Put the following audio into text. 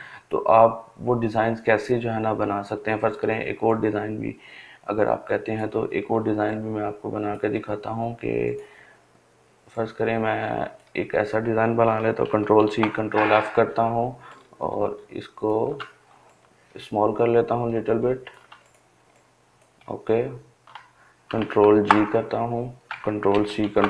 तो आप वो डिज़ाइंस कैसे जो है ना बना सकते हैं। फ़र्ज़ करें एक और डिज़ाइन भी अगर आप कहते हैं तो एक और डिज़ाइन भी मैं आपको बना कर दिखाता हूँ कि फ़र्ज़ करें मैं एक ऐसा डिज़ाइन बना लेता हूँ, Ctrl+C Ctrl+F करता हूँ और इसको स्मॉल कर लेता हूँ लिटिल बिट, ओके, Ctrl+G करता हूँ, Ctrl+C